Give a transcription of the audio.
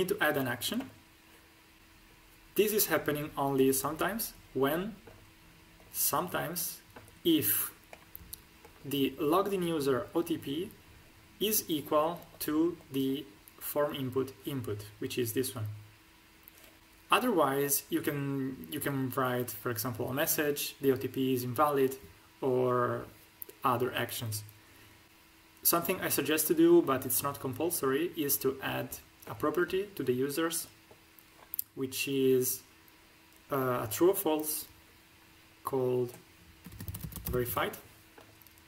need to add an action. This is happening only sometimes if the logged in user OTP is equal to the form input, which is this one. Otherwise, you can write, for example, a message, the OTP is invalid, or other actions. Something I suggest to do, but it's not compulsory, is to add a property to the users, which is a true or false called verified.